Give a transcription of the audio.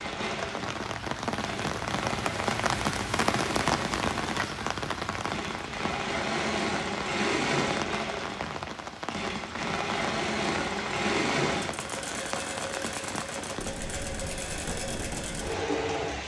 (no speech)